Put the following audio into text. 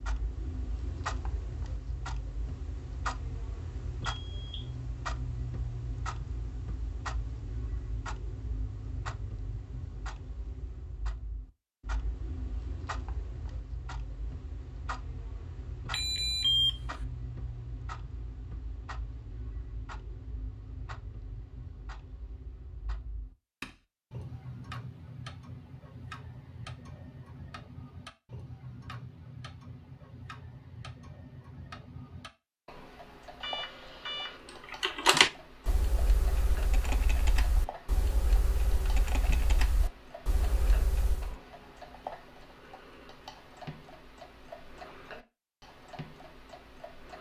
(no speech)